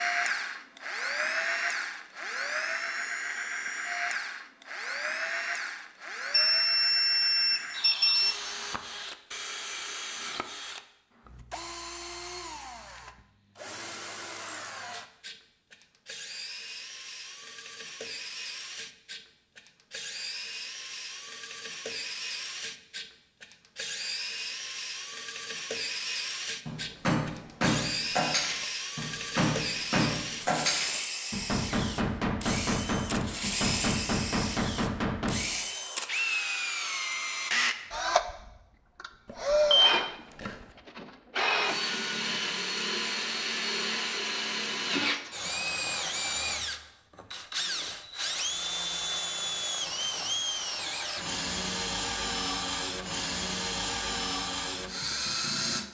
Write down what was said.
(no speech)